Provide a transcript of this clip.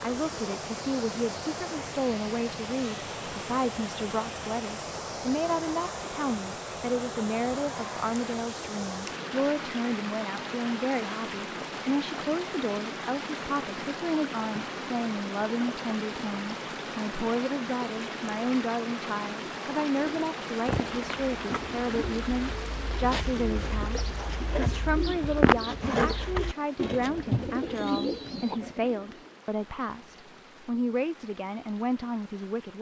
I looked at it to see what he had secretly stolen away to read, besides Mr. Brock's letter, and made out enough to tell me that it was the narrative of Armadale's dream." Flora turned and went out feeling very happy, and as she closed the door Elsie's papa took her in his arms, saying in loving, tender tones, "My poor little daughter, my own darling child, have I nerve enough to write the history of this terrible evening, just as it has passed? This trumpery little yacht has actually tried to drown him, after all, and has failed, but had passed. When he raised it again and went on with his wicked